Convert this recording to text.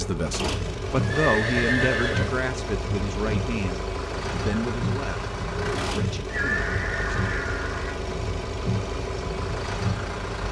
the vessel, but though he endeavored to grasp it with his right hand, then with his left, the wretched